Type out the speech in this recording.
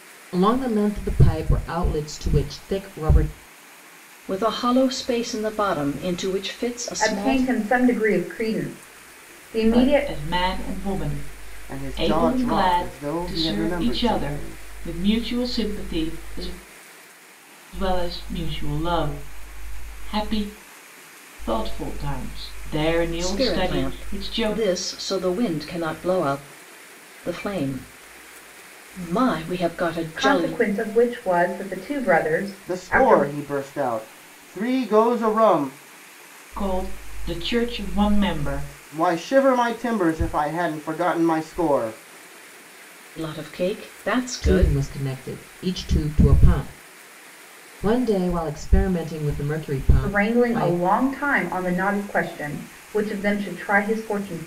Along the length of the pipe were outlets to which thick rubber with a hollow space in the bottom into which fits a small obtained him some degree of credence. The immediate as man and woman, able and glad to serve each other with mutual sympathy as well as mutual love. Happy, thoughtful times. There in the old study, which Joe... This, so the wind cannot blow out the flame. My, we have got a jolly... Consequence of which was that the two brothers... The score, he burst out. 3 goes a rum. Called the Church of One Member. Why, shiver my timbers if I hadn't forgotten my score. A lot of cake, that's good. Tubing was connected, each tube to a pump. One day, while experimenting with the mercury pump... Wrangling a long time on the knotted question, which of them should try his fortune